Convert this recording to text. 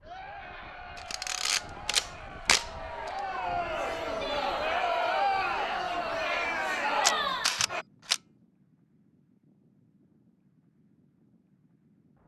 (no speech)